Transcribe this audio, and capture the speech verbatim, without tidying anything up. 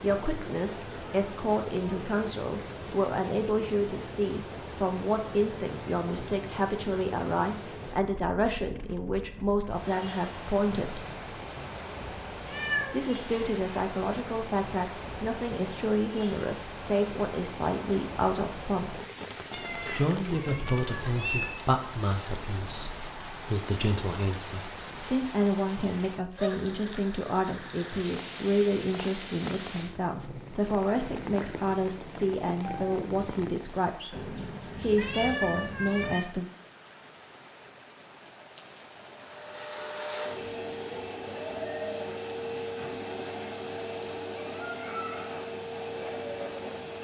Your quickness, if called into counsel, will enable you to see from what instincts your mistakes habitually arise and the direction in which most of them have pointed. This is due to the psychological fact that nothing is truly humorous save what is slightly out of plumb. John never thought of anything but masterpiece, was the gentle answer. Since anyone can make a thing interesting to others if he is really interested in it himself, the thoracic makes others see and feel what he describes. He is therefore known as the